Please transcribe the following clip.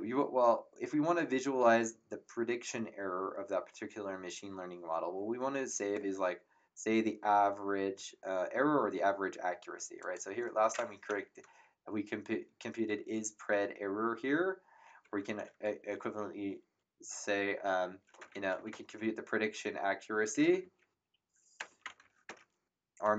Well, if we want to visualize the prediction error of that particular machine learning model, what we want to save is like, say, the average error or the average accuracy, right? So here, last time we computed is_pred error here, or we can equivalently say, we can compute the prediction accuracy.